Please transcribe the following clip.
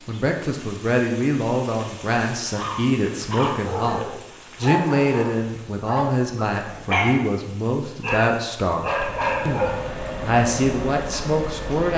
When breakfast was ready, we lolled on the grass and eat it smoking hot. Jim made it in with all his might, for he was most about starved. I see the white smoke squirt